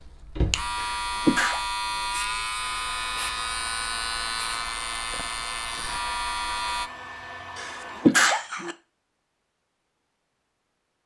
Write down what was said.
(no speech)